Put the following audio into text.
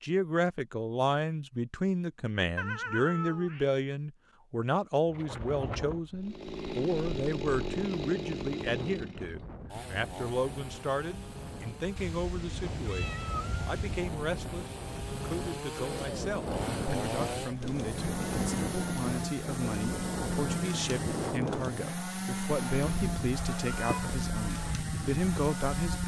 Geographic lines between the commands during the rebellion were not always well chosen, or they were too rigidly adhered to. After Logan started, in thinking over the situation, I became restless and concluded to go myself. From whom they took a considerable quantity of money, Portuguese ship, and cargo, with what bale he pleased to take out of his own. Bid him go about his